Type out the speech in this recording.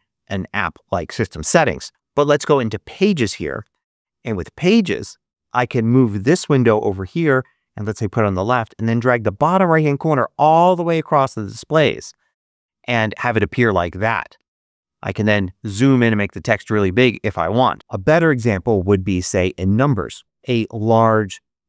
an app like System Settings. But let's go into Pages here. And with Pages, I can move this window over here and let's say put it on the left and then drag the bottom right-hand corner all the way across the displays and have it appear like that. I can then zoom in and make the text really big if I want. A better example would be, say, in Numbers, a large